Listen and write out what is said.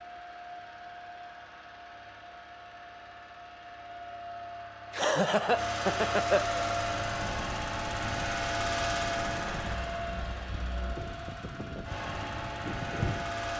(no speech)